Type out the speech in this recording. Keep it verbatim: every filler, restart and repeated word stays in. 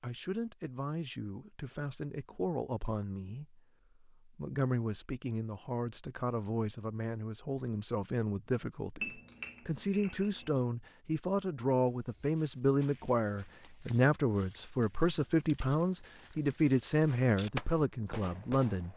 I shouldn't advise you to fasten a quarrel upon me." Montgomery was speaking in the hard, staccato voice of a man who is holding himself in with difficulty. Conceding two stone, he fought a draw with the famous Billy McGuire, and afterwards, for a purse of fifty pounds, he defeated Sam Hare at the Pelican Club, London.